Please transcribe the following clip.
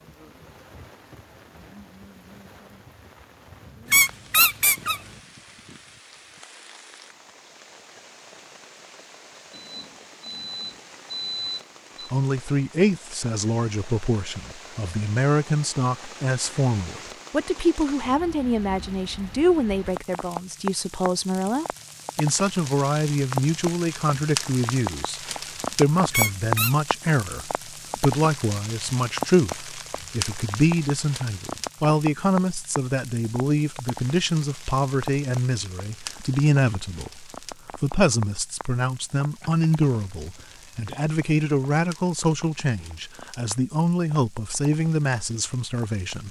Only 3/8 as large a proportion of the American stock as formerly. What do people who haven't any imagination do when they break their bones, do you suppose, Marilla? In such a variety of mutually contradictory views, there must have been much error, but likewise much truth, if it could be disentangled. While the economists of that day believed the conditions of poverty and misery to be inevitable, the pessimists pronounced them unendurable and advocated a radical social change as the only hope of saving the masses from starvation.